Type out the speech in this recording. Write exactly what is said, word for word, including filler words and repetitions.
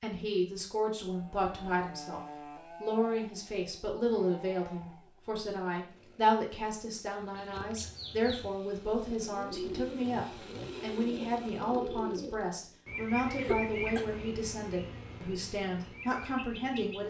And he, the scourged one, thought to hide himself, lowering his face, but little it availed him. For, said I, Thou that castest down thine eyes? Therefore with both his arms he took me up, and when he had me all upon his breast, remounted by the way where he descended, who stand, not comprehending what